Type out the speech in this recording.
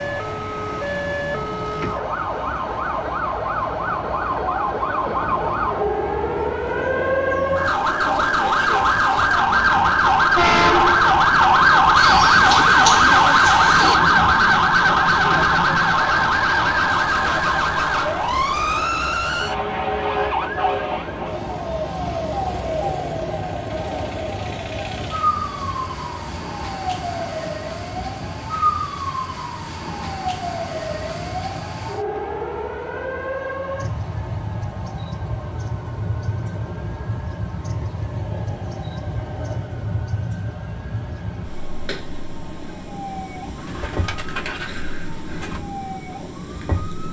(no speech)